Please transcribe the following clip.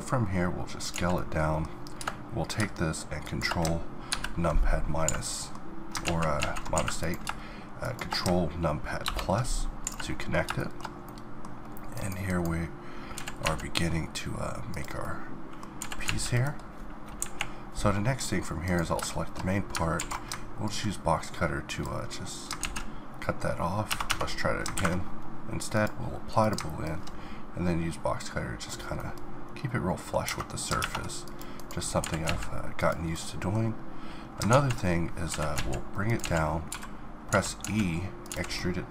From here, we'll just scale it down. We'll take this and control numpad minus 8, control numpad plus to connect it. And here we are beginning to make our piece here. So the next thing from here is I'll select the main part. We'll choose box cutter to just cut that off. Let's try it again. Instead, we'll apply the boolean and then use box cutter to just kind of keep it real flush with the surface. Just something I've gotten used to doing. Another thing is we'll bring it down, press E, extrude it